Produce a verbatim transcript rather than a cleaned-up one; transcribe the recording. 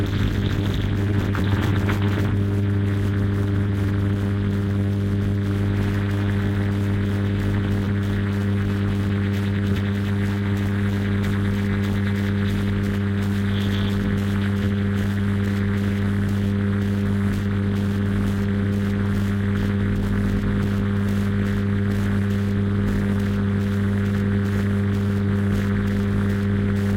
(no speech)